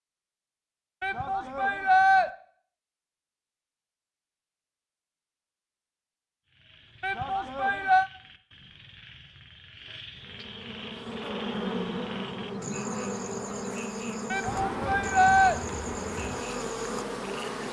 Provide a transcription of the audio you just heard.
(no speech)